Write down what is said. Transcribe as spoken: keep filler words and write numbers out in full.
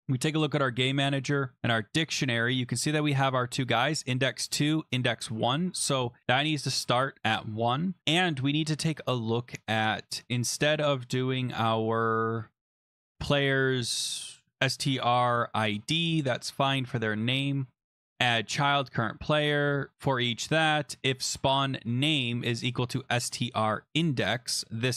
We take a look at our game manager and our dictionary. You can see that we have our two guys, index two, index one. So that needs to start at one. And we need to take a look at, instead of doing our players str I D, that's fine for their name. Add child current player for each that. If spawn name is equal to str index, this